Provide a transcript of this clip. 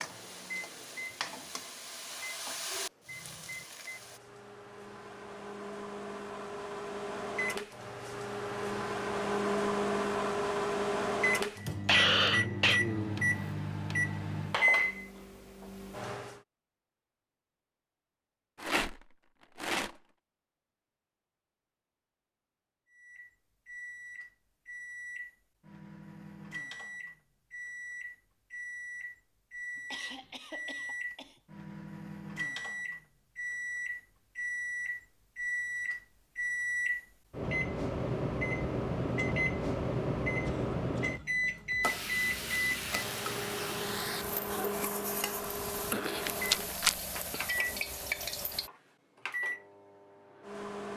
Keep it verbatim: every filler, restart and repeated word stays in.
(no speech)